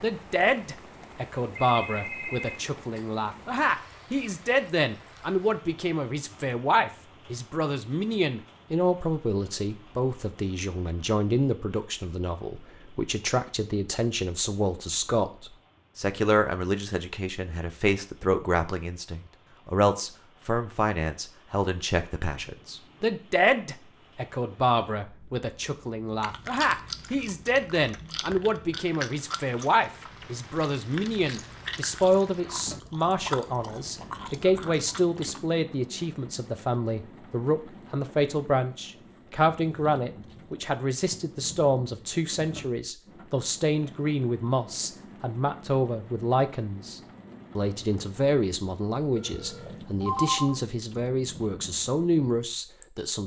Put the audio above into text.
The dead? Echoed Barbara with a chuckling laugh. Aha! He is dead then! And what became of his fair wife? His brother's minion? In all probability, both of these young men joined in the production of the novel, which attracted the attention of Sir Walter Scott. Secular and religious education had effaced the throat-grappling instinct, or else firm finance held in check the passions. The dead? Echoed Barbara with a chuckling laugh. Aha! He is dead then! And what became of his fair wife? His brother's minion? Despoiled of its martial honours, the gateway still displayed the achievements of the family, the rook and the fatal branch, carved in granite, which had resisted the storms of 2 centuries, though stained green with moss and mapped over with lichens. Translated into various modern languages, and the editions of his various works are so numerous that some